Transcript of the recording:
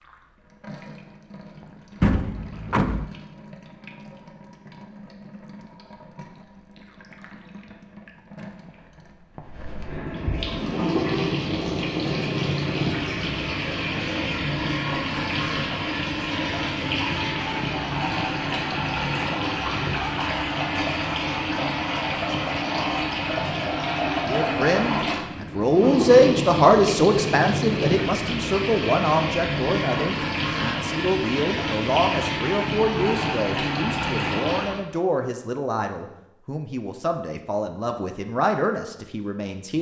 Dear friend, at Roll's Edge, the heart is so expansive that it must encircle one object or another, fancied or real, so long as 3 or 4 years ago he used to adorn and adore his little idol, whom he will some day fall in love with in right earnest if he remains here.